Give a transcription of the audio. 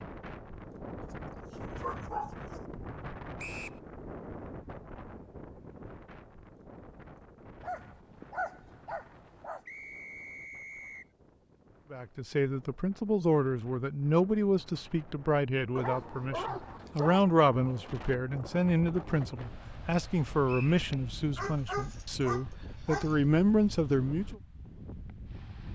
Back to say that the principal's orders were that nobody was to speak to Brighthead without permission. A round robin was prepared and sent in to the principal, asking for a remission of Sue's punishment. Sue, that the remembrance of their mutual